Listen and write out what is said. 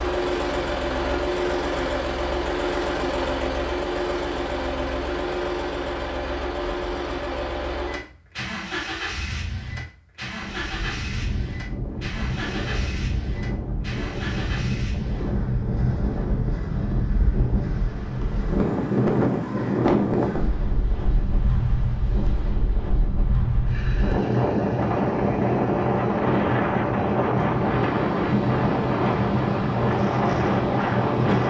(no speech)